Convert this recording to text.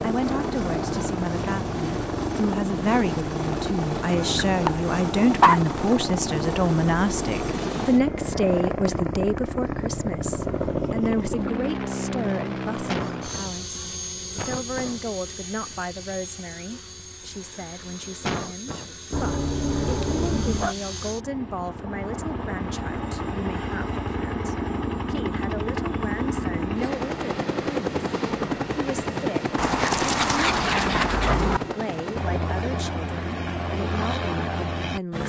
I went afterwards to see Mother Catherine, who has a very good room too. I assure you, I don't find the poor sisters at all monastic. The next day was the day before Christmas, and there was a great stir and bustle in the palace. Silver and gold could not buy the rosemary, she said when she saw him, but if you will give me a golden ball for my little grandchild, you may have the plant. He had a little grandson no older than a prince. He was sick, and could not find a flower to play like other children, but not he, Henley